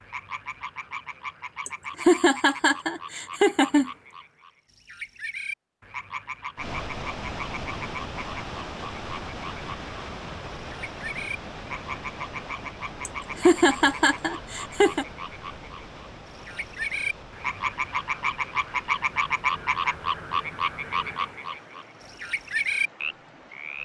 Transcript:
(no speech)